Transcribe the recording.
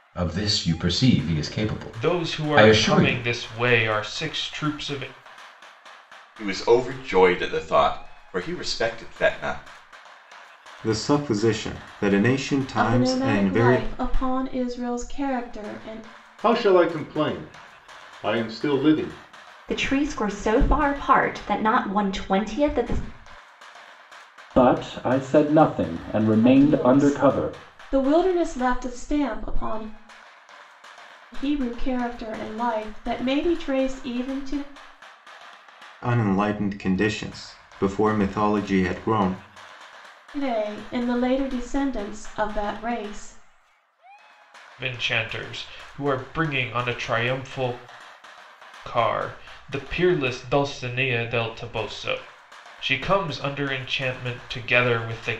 Of this you perceive he is capable. Those who are coming this way are 6 troops of... He was overjoyed at the thought, for he respected Fetnah. The supposition that in ancient times and very... upon Israel's character and... How shall I complain? I am still living. The trees grow so far apart that not 1/20th of the... But I said nothing and remained under cover. The wilderness left a stamp upon Hebrew character and life that may be traced even to unenlightened conditions before mythology had grown. Today, in the later descendants of that race, enchanters who are bringing on a triumphal car the peerless Dulcinea del Toboso. She comes under enchantment together with the